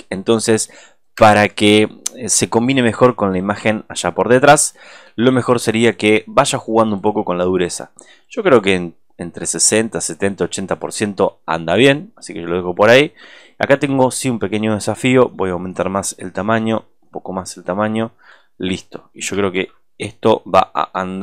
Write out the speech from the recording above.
Entonces, para que se combine mejor con la imagen allá por detrás, lo mejor sería que vaya jugando un poco con la dureza. Yo creo que entre 60, 70, 80% anda bien, así que yo lo dejo por ahí. Acá tengo sí un pequeño desafío, voy a aumentar más el tamaño, un poco más el tamaño, listo. Y yo creo que esto va a andar